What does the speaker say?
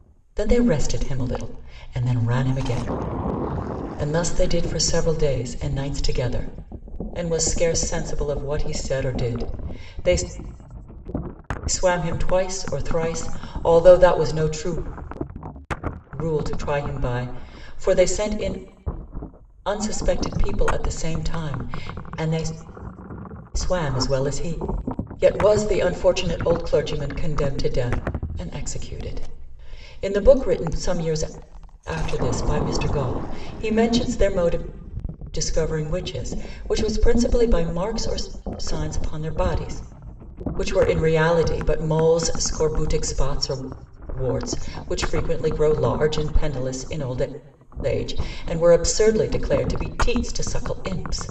Then they rested him a little, and then ran him again. And thus they did for several days and nights together, and was scarce sensible of what he said or did. They swam him twice or thrice, although that was no true rule to try him by, for they sent in unsuspected people at the same time, and they swam as well as he. Yet was the unfortunate old clergyman condemned to death and executed. In the book written some years after this by Mr. Gall, he mentions their mode of discovering witches, which was principally by marks or signs upon their bodies, which were in reality but moles, scorbutic spots, or warts, which frequently grow large and pendulous in old age, and were absurdly declared to be teats to suckle imps.